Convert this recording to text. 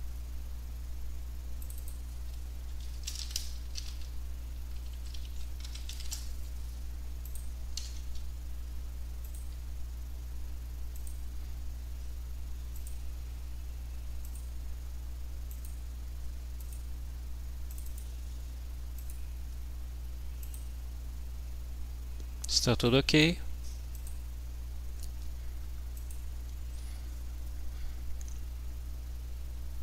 Está tudo ok.